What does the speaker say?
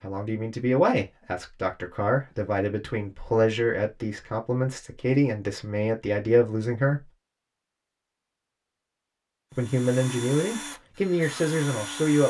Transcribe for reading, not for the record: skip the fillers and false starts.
"How long do you mean to be away?" asked Dr. Carr, divided between pleasure at these compliments to Katie and dismay at the idea of losing her. "When human ingenuity? Give me your scissors and I'll show you